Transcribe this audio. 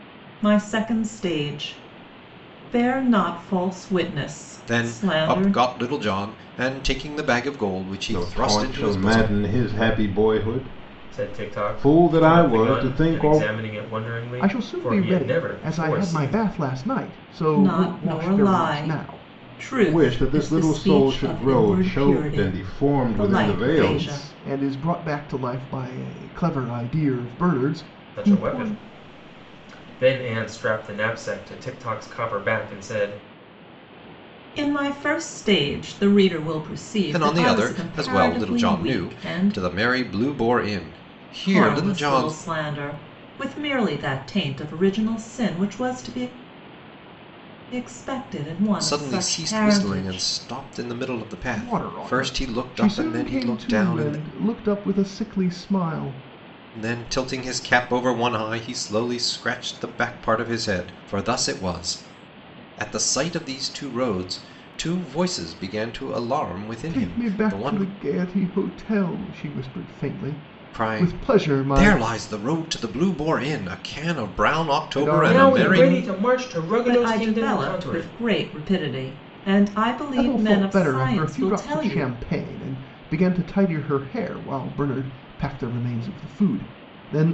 My second stage. Bear not false witness. Then up got Little John, and taking the bag of gold which he thrust into his bosom, madden his happy boyhood. Said Tik-Tok. Fool that I was to think all. Examining it wonderingly. I shall soon be ready, as I had my bath last night, so not nor lie. Now. Truth wish that this little soul should grow choked and deformed within the veils, and is brought back to life by a clever idea of Bernard's. Such a weapon. Then Anne strapped the knapsack to Tik-Tok's copper back and said, in my first stage, the reader will perceive and on the other, as well Little John knew, to the merry Blue Boar Inn. Here Little John's slander, with merely that taint of original sin which was to be expected in one suddenly ceased whistling and stopped in the middle of the path. First he looked up and then he looked down and looked up with a sickly smile. And then, tilting his cap over one eye, he slowly scratched the back part of his head, for thus it was. At the sight of these two roads, two voices began to alarm within him. Take me back to the Gaiety Hotel, she whispered faintly. Crying, with pleasure, my... There lies the road to the Blue Boar Inn, a can of brown October and a very... ready to march to Ruggedo's Kingdom. Developed with great rapidity, and I believe men of science will tell you. Champagne and began to tidy her hair while Bernard packed the remains of the food.